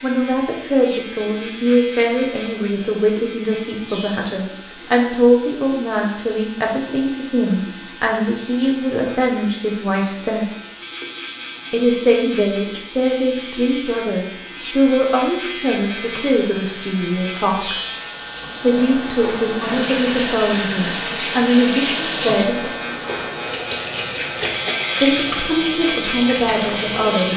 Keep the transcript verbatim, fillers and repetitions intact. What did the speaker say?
When the rabbit heard the story, he was very angry at the wicked and deceitful Badger, and told the old man to leave everything to him, and he would avenge his wife's death. In the same village there lived three brothers, who were all determined to kill the mischievous hawk. The youth told him everything the following night, and the magician said, "Take the punishment upon the Badger of others,